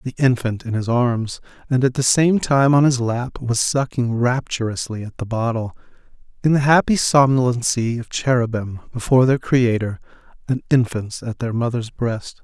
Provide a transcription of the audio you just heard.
the infant in his arms, and at the same time on his lap was sucking rapturously at the bottle. In the happy somnolency of cherubim before their Creator, and infants at their mother's breast.